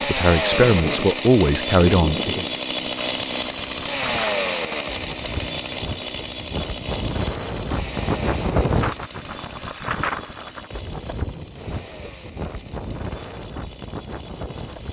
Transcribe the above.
but her experiments were always carried on again.